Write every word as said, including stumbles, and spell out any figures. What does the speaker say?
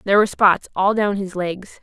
There were spots all down his legs.